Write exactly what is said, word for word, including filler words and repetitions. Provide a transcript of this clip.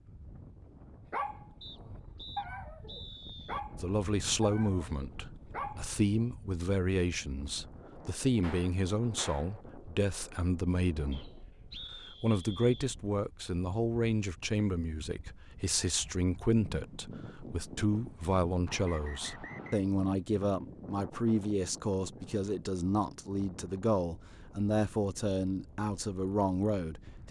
The lovely slow movement, a theme with variations, the theme being his own song, Death and the Maiden. One of the greatest works in the whole range of chamber music is his string quintet, with two violoncellos. When I give up my previous course because it does not lead to the goal, and therefore turn out of a wrong road,